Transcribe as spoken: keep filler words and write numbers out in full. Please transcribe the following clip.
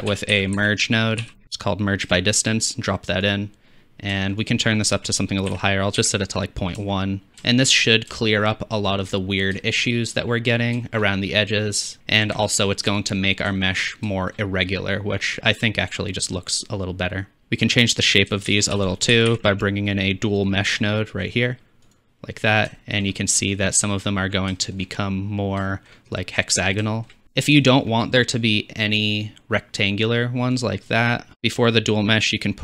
with a merge node. It's called merge by distance. Drop that in. And we can turn this up to something a little higher. I'll just set it to like zero point one. And this should clear up a lot of the weird issues that we're getting around the edges. And also it's going to make our mesh more irregular, which I think actually just looks a little better. We can change the shape of these a little too by bringing in a dual mesh node right here, like that. And you can see that some of them are going to become more like hexagonal. If you don't want there to be any rectangular ones like that, before the dual mesh, you can put